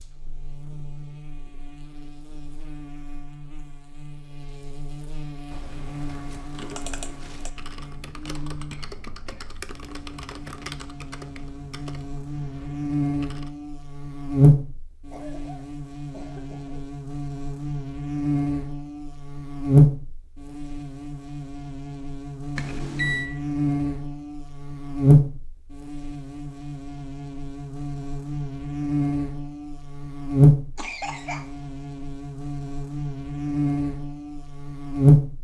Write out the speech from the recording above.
(no speech)